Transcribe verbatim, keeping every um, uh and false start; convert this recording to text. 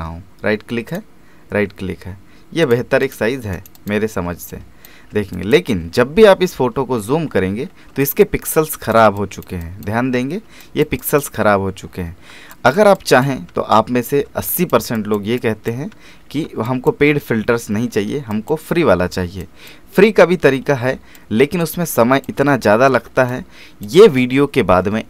हूँ। Right click है, right click है, ये बेहतर एक साइज़ है मेरे समझ से, देखेंगे। लेकिन जब भी आप इस फ़ोटो को जूम करेंगे तो इसके पिक्सल्स ख़राब हो चुके हैं, ध्यान देंगे ये पिक्सल्स ख़राब हो चुके हैं। अगर आप चाहें तो आप में से अस्सी परसेंट लोग ये कहते हैं कि हमको पेड फ़िल्टर्स नहीं चाहिए, हमको फ्री वाला चाहिए। फ्री का भी तरीका है लेकिन उसमें समय इतना ज़्यादा लगता है। ये वीडियो के बाद में